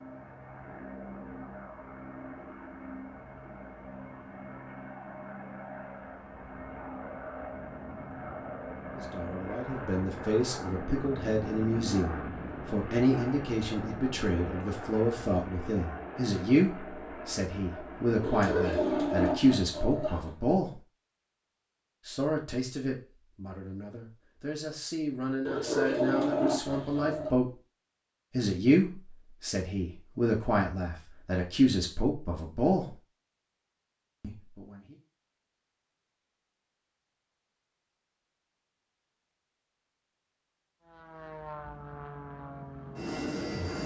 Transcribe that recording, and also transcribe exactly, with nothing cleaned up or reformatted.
His daughter might have been the face of a pickled head in a museum, for any indication it betrayed of the flow of thought within. "Is it you?" said he, with a quiet laugh, "that accuses Pope of a bull?" "Sorra taste of it," muttered another. "There's a sea running outside now that would swamp a life boat." "Is it you," said he, with a quiet laugh, "that accuses Pope of a bull?" But when he